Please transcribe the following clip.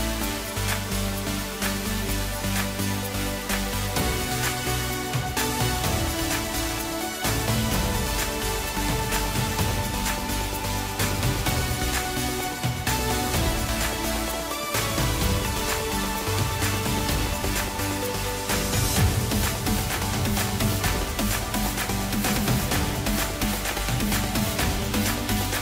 (no speech)